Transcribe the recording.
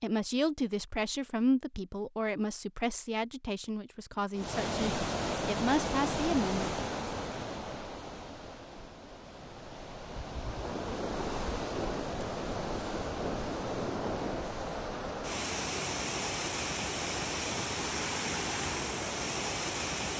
It must yield to this pressure from the people, or it must suppress the agitation which was causing such an... It must pass the amendment.